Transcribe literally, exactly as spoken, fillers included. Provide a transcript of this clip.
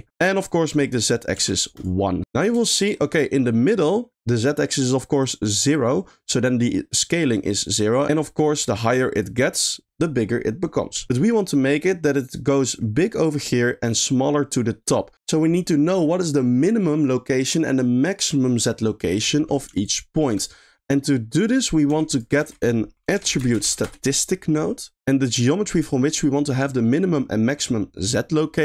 And of course, make the z-axis one. Now you will see, okay, in the middle, the z-axis is of course zero. So then the scaling is zero. And of course, the higher it gets, the bigger it becomes. But we want to make it that it goes big over here and smaller to the top. So we need to know what is the minimum location and the maximum z location of each point. And to do this, we want to get an attribute statistic node and the geometry from which we want to have the minimum and maximum z location.